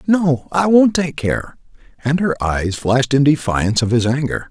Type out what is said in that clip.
No, I won't take care." And her eyes flashed in defiance of his anger.